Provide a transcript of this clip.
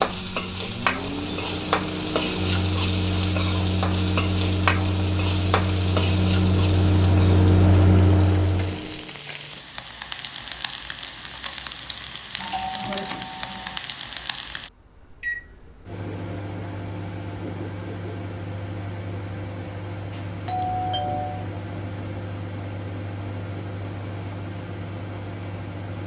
(no speech)